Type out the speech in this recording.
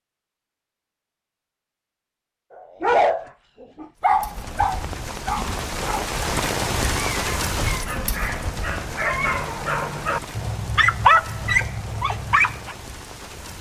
(no speech)